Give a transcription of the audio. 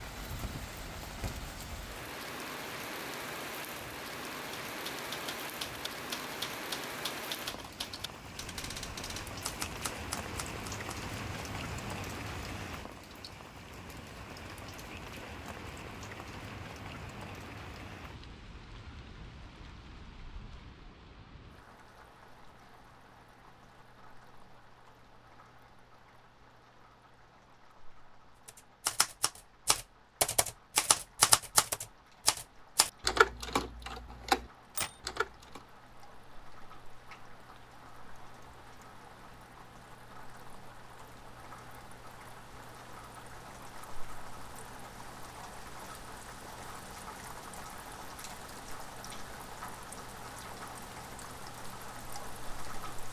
(no speech)